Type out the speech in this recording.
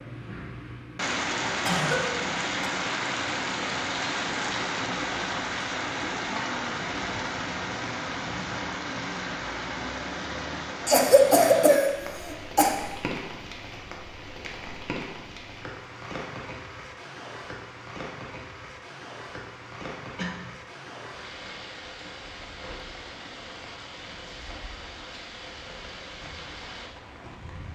(no speech)